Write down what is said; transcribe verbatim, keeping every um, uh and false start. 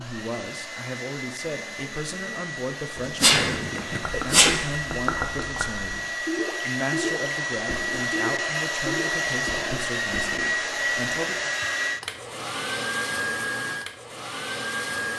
he was, I have already said, a prisoner on board the French Army, but now became one of the fraternity. The master of the grab went out and returned with a case of answered nicely, and told it